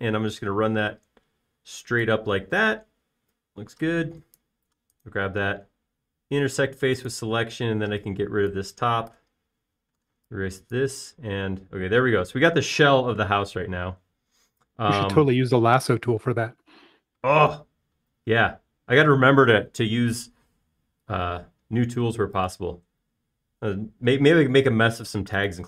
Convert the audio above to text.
and I'm just going to run that straight up like that. Looks good. I'll grab that, intersect face with selection, and then I can get rid of this top, erase this, and okay, there we go. So we got the shell of the house right now. You should totally use the lasso tool for that. Oh, yeah. I got to remember to use new tools where possible. Maybe I can make a mess of some tags and